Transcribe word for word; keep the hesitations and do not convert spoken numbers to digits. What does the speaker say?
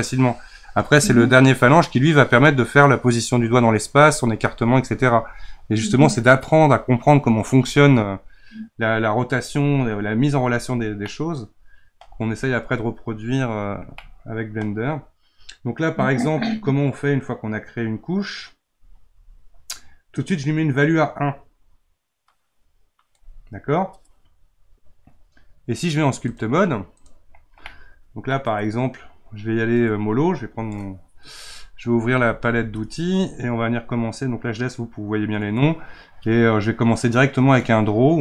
facilement. Après, c'est mmh. le dernier phalange qui, lui, va permettre de faire la position du doigt dans l'espace, son écartement, et cetera. Et justement, mmh. c'est d'apprendre à comprendre comment fonctionne la, la rotation, la mise en relation des, des choses, qu'on essaye après de reproduire euh, avec Blender. Donc là, par exemple, comment on fait une fois qu'on a créé une couche? Tout de suite, je lui mets une value à un. D'accord? Et si je vais en Sculpt Mode, donc là, par exemple, je vais y aller euh, mollo, je vais prendre mon... je vais ouvrir la palette d'outils et on va venir commencer. Donc là, je laisse, vous, vous voyez bien les noms. Et euh, je vais commencer directement avec un draw.